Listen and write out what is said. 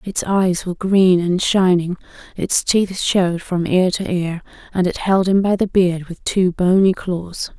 Its eyes were green and shining, its teeth showed from ear to ear, and it held him by the beard with 2 bony claws.